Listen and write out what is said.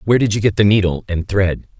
Where did you get the needle and thread?